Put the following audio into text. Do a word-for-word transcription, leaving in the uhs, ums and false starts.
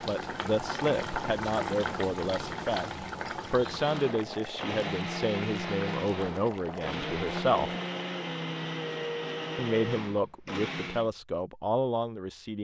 But the slip had not therefore the less effect, for it sounded as if she had been saying his name over and over again to herself, and made him look with the telescope all along the receding